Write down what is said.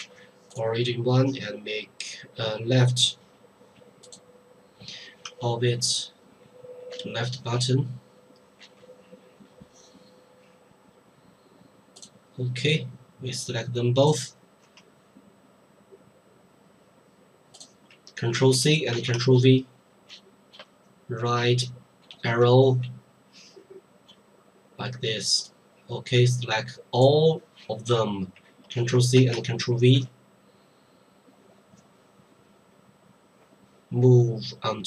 origin 1 and make left of it left button. Okay, we select them both. Control C and Control V. Right arrow like this. Okay, select all of them. Control C and Control V. Move onto